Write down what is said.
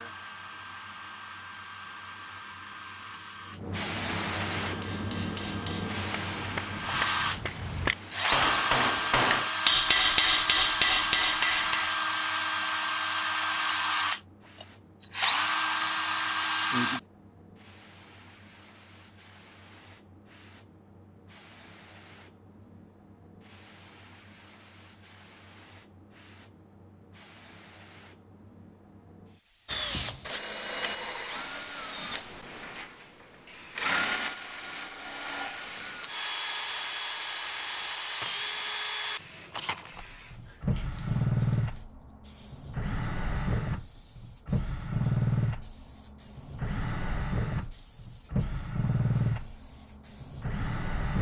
Mhm.